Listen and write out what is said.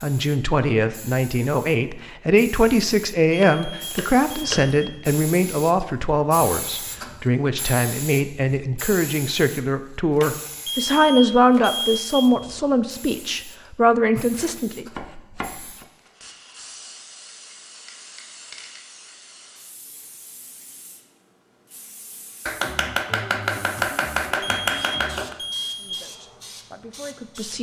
On June 20th, 1908, at 8:26 a.m., the craft ascended and remained aloft for 12 hours, during which time it made an encouraging circular tour. His Highness wound up this somewhat solemn speech rather inconsistently. But before he could proceed